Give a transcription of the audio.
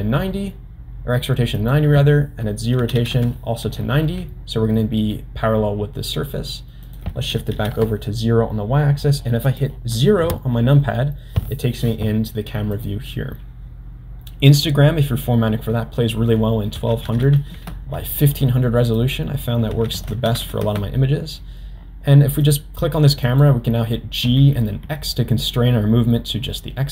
90, or X rotation 90 rather, and its Z rotation also to 90. So we're going to be parallel with the surface. Let's shift it back over to 0 on the y-axis, and if I hit 0 on my numpad, it takes me into the camera view here. Instagram, if you're formatting for that, plays really well in 1200 by 1500 resolution. I found that works the best for a lot of my images. And if we just click on this camera, we can now hit G and then X to constrain our movement to just the X